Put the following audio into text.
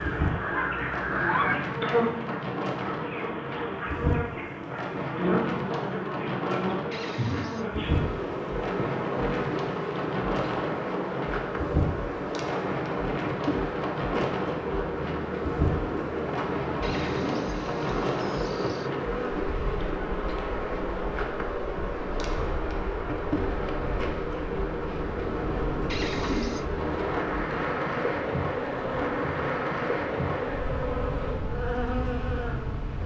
(no speech)